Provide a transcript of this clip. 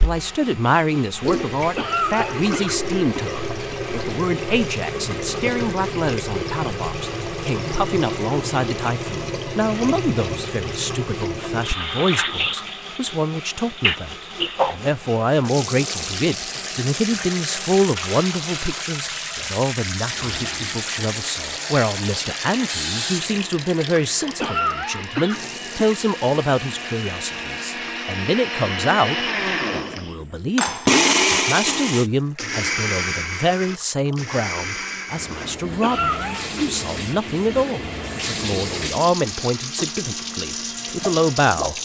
While I stood admiring this work of art, a fat, wheezy steam tug with the word Ajax in staring black letters on the paddle box came puffing up alongside the Typhoon. Now, among those very stupid old-fashioned boys' books was one which taught me that, and therefore I am more grateful to it than if it had been as full of wonderful pictures as all the natural history books you ever saw. Whereon Mr. Andrews, who seems to have been a very sensible old gentleman, tells him all about his curiosities. And then it comes out, if you will believe it, Master William has been over the very same ground as Master Robert, who saw nothing at all, except Lord Ormond, arm and pointed significantly with a low bow.